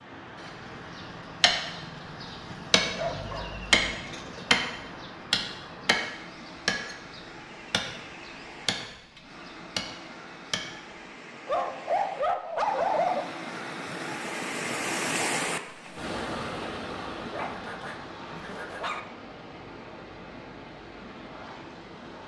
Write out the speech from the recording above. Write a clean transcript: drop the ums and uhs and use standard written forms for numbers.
(no speech)